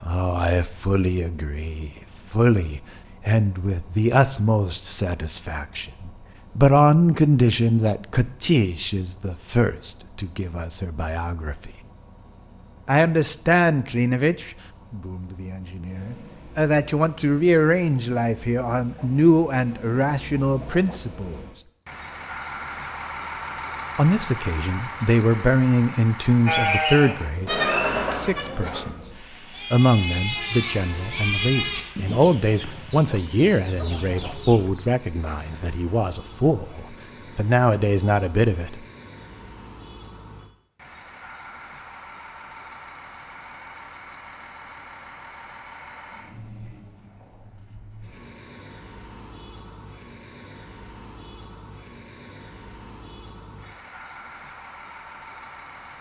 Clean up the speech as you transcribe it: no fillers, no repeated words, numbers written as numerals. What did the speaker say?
Oh, I fully agree, fully, and with the utmost satisfaction, but on condition that Katish is the first to give us her biography. I understand, Klinovich, boomed the engineer, that you want to rearrange life here on new and rational principles. On this occasion, they were burying in tombs of the 3rd grade 6 persons, among them the general and the lady. In old days, once a year at any rate, a fool would recognize that he was a fool, but nowadays not a bit of it.